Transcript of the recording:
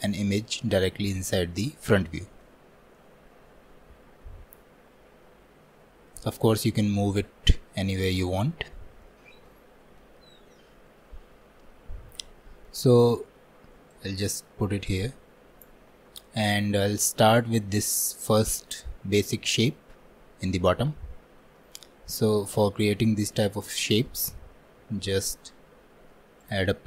an image directly inside the front view. Of course, you can move it anywhere you want. So I'll just put it here, and I'll start with this first basic shape in the bottom. So for creating this type of shapes, just add a